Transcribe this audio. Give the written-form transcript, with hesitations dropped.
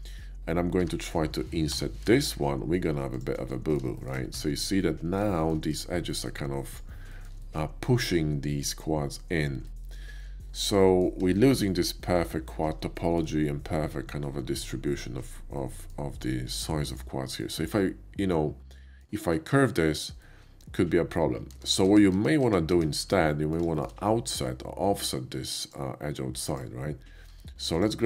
and I'm going to try to insert this one, we're gonna have a bit of a boo-boo, right? So you see that now these edges are kind of pushing these quads in. So we're losing this perfect quad topology and perfect kind of a distribution of the size of quads here. So if I, you know, if I curve this, could be a problem. So what you may want to do instead, you may want to outset or offset this edge outside, right? So let's